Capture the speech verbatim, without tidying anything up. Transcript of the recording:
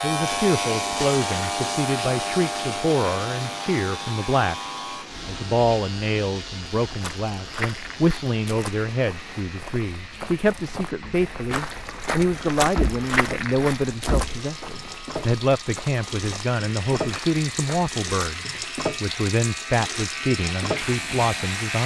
There was a fearful explosion, succeeded by shrieks of horror and fear from the blacks, as the ball and nails and broken glass went whistling over their heads through the trees. He kept his secret faithfully, and he was delighted when he knew that no one but himself possessed it. Ned left the camp with his gun in the hope of shooting some waffle birds, which were then fat with feeding on the sweet blossoms of the